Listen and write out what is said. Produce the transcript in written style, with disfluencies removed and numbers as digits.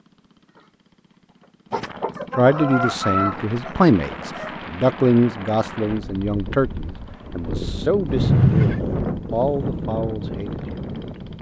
tried to do the same to his playmates, ducklings, goslings, and young turkeys, and was so disagreeable that all the fowls hated him.